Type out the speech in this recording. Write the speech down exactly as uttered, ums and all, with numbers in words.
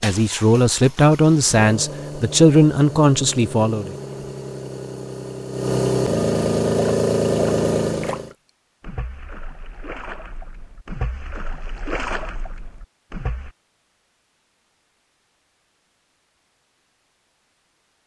As each roller slipped out on the sands, the children unconsciously followed it.